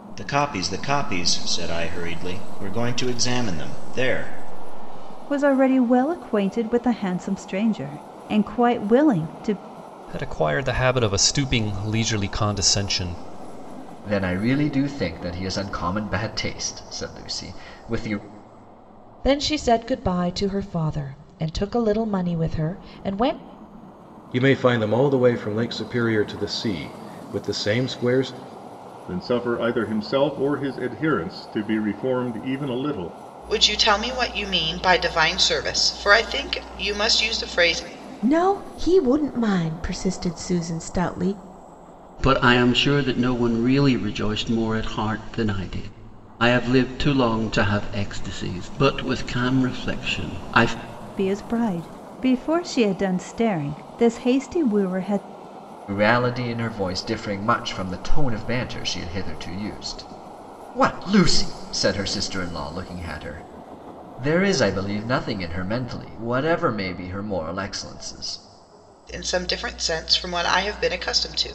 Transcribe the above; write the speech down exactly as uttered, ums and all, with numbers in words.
"The copies, the copies," said I hurriedly. "We're going to examine them. There." Was already well acquainted with the handsome stranger, and quite willing to... had acquired the habit of a stooping, leisurely condescension. "Then I really do think that he has uncommon bad taste," said Lucy, with your... Then she said good-bye to her father, and took a little money with her, and went... "You may find them all the way from Lake Superior to the sea, with the same squares..." "Then suffer either himself or his adherents to be reformed even a little." "Would you tell me what you mean by divine service? For I think you must use the phrase..." "No, he wouldn't mind," persisted Susan stoutly. "But I am sure that no one really rejoiced more at heart than I did. I have lived too long to have ecstasies, but with calm reflection I..." Be his bride. Before she had done staring, this hasty wooer had... reality in her voice differing much from the tone of banter she had hitherto used. "What, Lucy!" said her sister-in-law, looking at her. "There is, I believe, nothing in her mentally, whatever may be her moral excellences." "In some different sense from what I have been accustomed to."